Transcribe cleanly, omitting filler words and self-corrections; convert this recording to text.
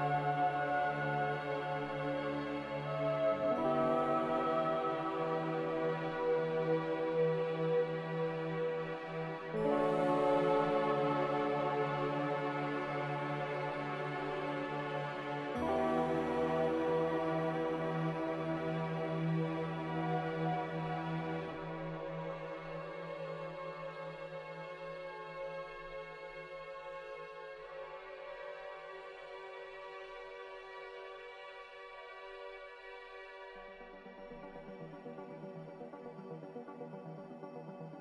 (no speech)